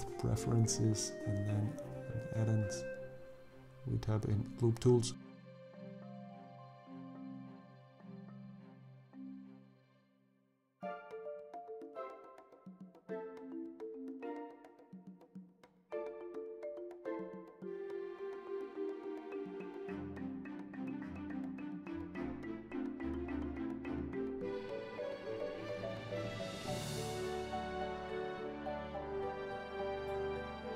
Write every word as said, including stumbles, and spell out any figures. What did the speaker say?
preferences, and then add-ins. We type in loop tools.